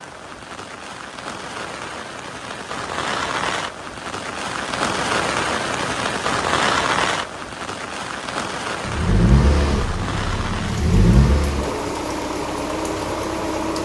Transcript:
(no speech)